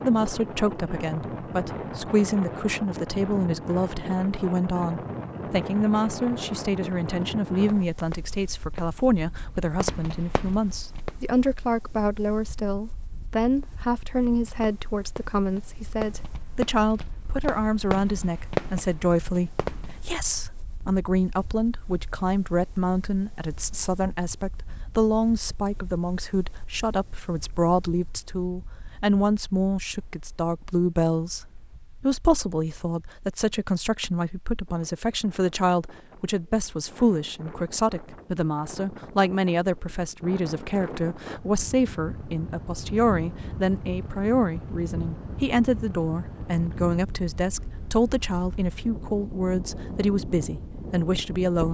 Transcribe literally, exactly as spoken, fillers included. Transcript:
The master choked up again, but, squeezing the cushion of the table in his gloved hand, he went on. Thanking the master, she stated her intention of leaving the Atlantic States for California with her husband in a few months. The underclerk bowed lower still. Then, half turning his head towards the Commons, he said, The child put her arms around his neck and said joyfully, Yes! On the green upland, which climbed Red Mountain at its southern aspect, the long spike of the monk's hood shot up from its broad-leaved stool, and once more shook its dark blue bells. It was possible, he thought, that such a construction might be put upon his affection for the child, which at best was foolish and quixotic. But the master, like many other professed readers of character, was safer in a posteriori than a priori reasoning. He entered the door, and, going up to his desk, told the child in a few cold words that he was busy, and wished to be alone